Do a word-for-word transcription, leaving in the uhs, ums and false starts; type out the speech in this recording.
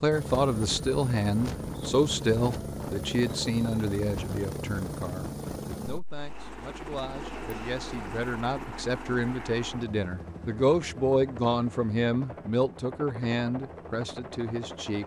Claire thought of the still hand, so still that she had seen under the edge of the upturned car. No thanks, much obliged, but yes, he'd better not accept her invitation to dinner. The gauche boy gone from him, Milt took her hand, pressed it to his cheek,